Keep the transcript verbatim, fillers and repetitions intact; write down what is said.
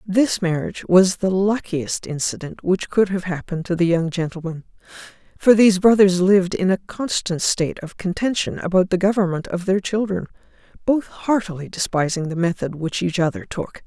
This marriage was the luckiest incident which could have happened to the young gentleman, for these brothers lived in a constant state of contention about the government of their children, both heartily despising the method which each other took.